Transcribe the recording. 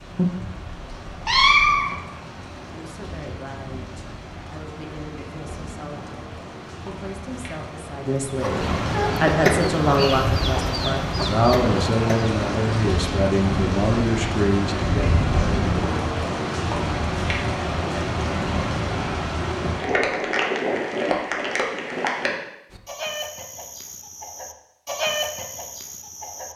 so very glad I was beginning to feel so solitude. He placed himself beside Miss Lynn. I've had such a long walk across the park. Now, in a similar manner, he is spreading the monitor screens together.